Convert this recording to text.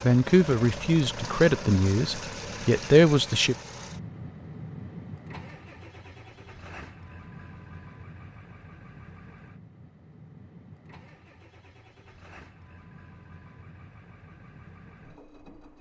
Vancouver refused to credit the news, yet there was the ship.